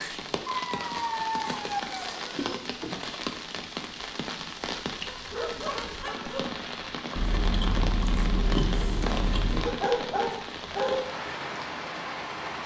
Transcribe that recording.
(no speech)